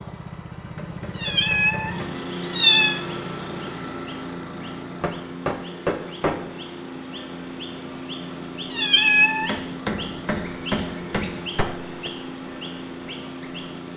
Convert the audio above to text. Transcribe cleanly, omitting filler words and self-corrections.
(no speech)